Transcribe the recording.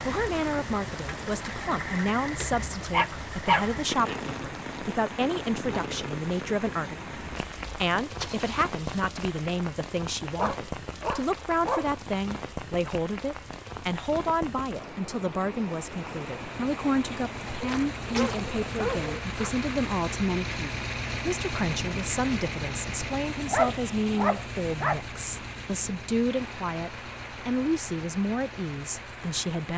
For her manner of marketing was to plump a noun substantive at the head of the shopping cart without any introduction in the nature of an article, and, if it happened not to be the name of the thing she wanted, to look round for that thing, lay hold of it, and hold on by it until the bargain was concluded. Melicorn took up pen, ink, and paper again and presented them all to Manikeen. Mr. Cruncher, with some diffidence, explained himself as meaning Old Nix, was subdued and quiet, and Lucy was more at ease than she had been.